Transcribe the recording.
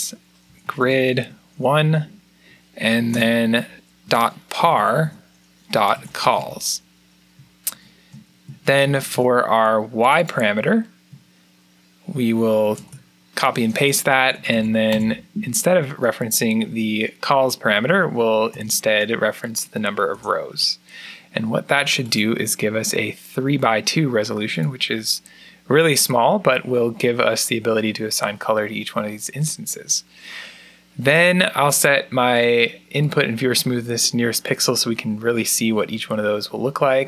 grid 1 and then .par.calls. Then for our y parameter, we will copy and paste that, and then instead of referencing the calls parameter, we'll instead reference the number of rows. And what that should do is give us a 3x2 resolution, which is really small, but will give us the ability to assign color to each one of these instances. Then I'll set my input and viewer smoothness nearest pixel so we can really see what each one of those will look like.